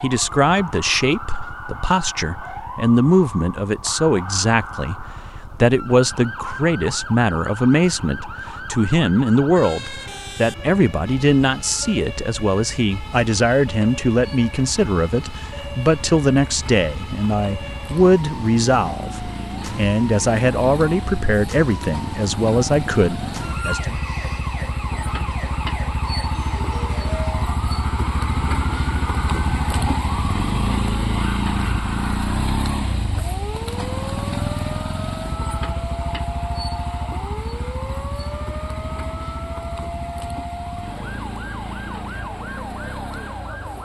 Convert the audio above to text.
He described the shape, the posture, and the movement of it so exactly that it was the greatest matter of amazement to him in the world that everybody did not see it as well as he. I desired him to let me consider of it, but till the next day, and I would resolve. And as I had already prepared everything as well as I could, as to